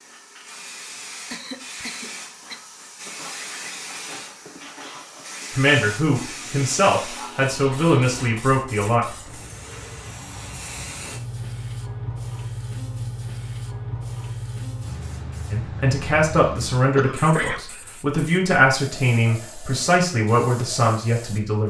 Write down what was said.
Commander who, himself, had so villainously broke the alliance. And to cast up the surrendered account books, with a view to ascertaining precisely what were the sums yet to be delivered.